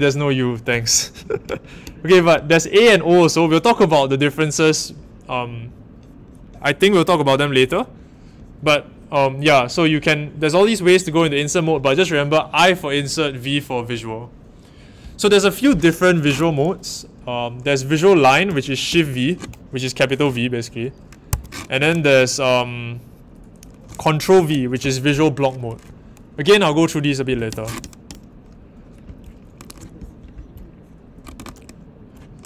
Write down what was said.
There's no U, thanks. Okay, but there's A and O, so we'll talk about the differences. I think we'll talk about them later. But yeah, so you can, there's all these ways to go into insert mode, but just remember I for insert, V for visual. So there's a few different visual modes. There's visual line, which is Shift V, which is capital V basically. And then there's Control V, which is visual block mode. Again, I'll go through these a bit later.